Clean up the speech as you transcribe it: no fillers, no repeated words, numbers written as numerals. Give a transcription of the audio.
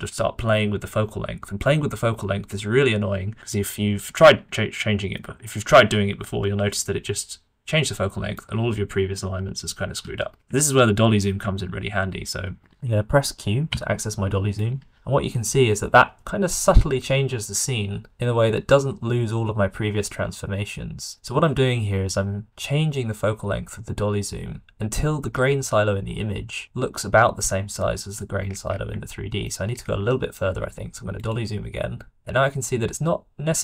to start playing with the focal length. And playing with the focal length is really annoying, because if you've tried changing it, but if you've tried doing it before, you'll notice that it just changed the focal length and all of your previous alignments is kind of screwed up. This is where the dolly zoom comes in really handy. So I'm going to press Q to access my dolly zoom. And what you can see is that that kind of subtly changes the scene in a way that doesn't lose all of my previous transformations. So what I'm doing here is I'm changing the focal length of the dolly zoom until the grain silo in the image looks about the same size as the grain silo in the 3D. So I need to go a little bit further, I think. So I'm going to dolly zoom again. And now I can see that it's not necessarily